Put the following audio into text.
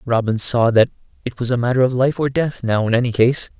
Robin saw that it was a matter of life or death now in any case.